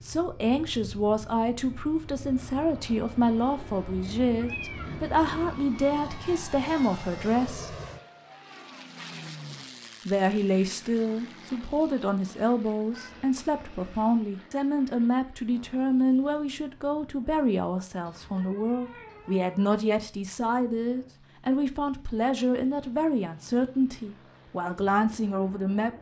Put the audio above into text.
So anxious was I to prove the sincerity of my love for Brigitte, that I hardly dared kiss the hem of her dress. There he lay still, supported on his elbows, and slept profoundly. Examined a map to determine where we should go to bury ourselves from the world. We had not yet decided, and we found pleasure in that very uncertainty. While glancing over the map